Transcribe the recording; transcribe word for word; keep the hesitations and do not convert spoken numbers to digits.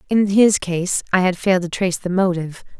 In his case, I had failed to trace the motive,